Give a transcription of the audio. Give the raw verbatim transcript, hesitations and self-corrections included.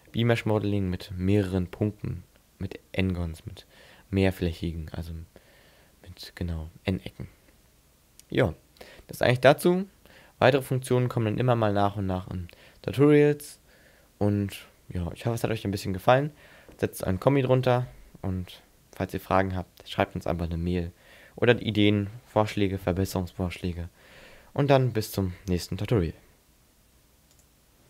B-Mesh-Modeling mit mehreren Punkten, mit N-Gons, mit mehrflächigen, also mit, genau, N-Ecken. Ja, das ist eigentlich dazu. Weitere Funktionen kommen dann immer mal nach und nach in Tutorials. Und ja, ich hoffe, es hat euch ein bisschen gefallen. Setzt einen Kommi drunter und falls ihr Fragen habt, schreibt uns einfach eine Mail oder Ideen, Vorschläge, Verbesserungsvorschläge. Und dann bis zum nächsten Tutorial.